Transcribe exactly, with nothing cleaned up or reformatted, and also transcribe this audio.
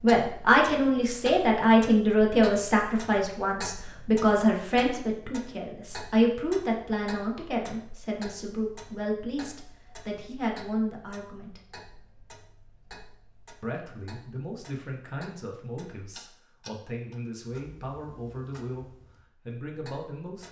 Well, I can only say that I think Dorothea was sacrificed once because her friends were too careless. I approve that plan altogether, said Mister Brooke, well pleased that he had won the argument. Correctly, the most different kinds of motives obtain in this way power over the will and bring about the most